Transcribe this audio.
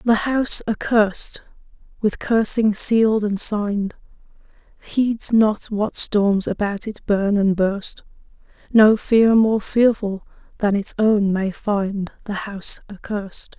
The house accursed, with cursing sealed and signed, heeds not what storms about it burn and burst. No fear more fearful than its own may find the house accursed.